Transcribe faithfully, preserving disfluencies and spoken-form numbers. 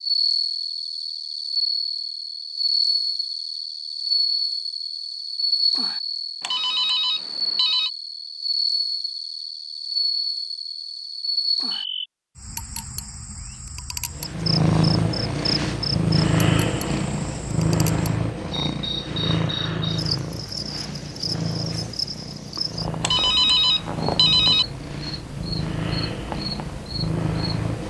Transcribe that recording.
(no speech)